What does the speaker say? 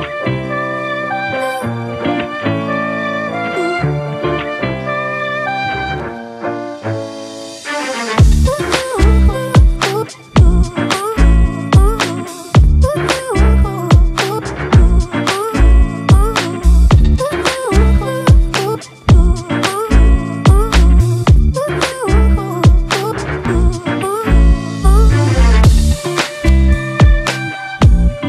(no speech)